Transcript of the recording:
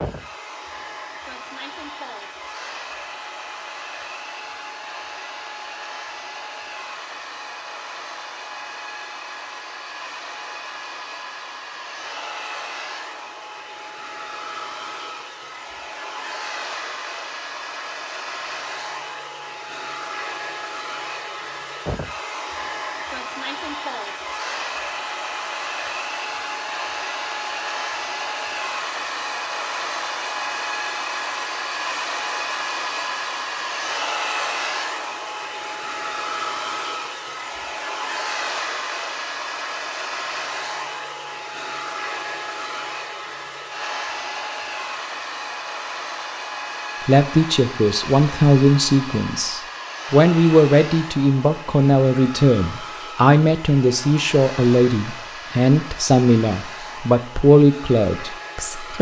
So it's nice and cold. So it's nice and cold. Left the checkers 1000 sequence. When we were ready to embark on our return, I met on the seashore a lady, handsome enough, but poorly clad.